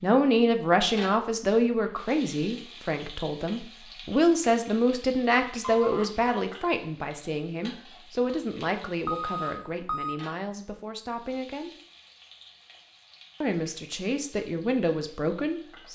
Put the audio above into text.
"No need of rushing off as though you were crazy," Frank told them. "Will says the moose didn't act as though it was badly frightened by seeing him, so it isn't likely it will cover a great many miles before stopping again." "Sorry, Mr. Chase, that your window was broken."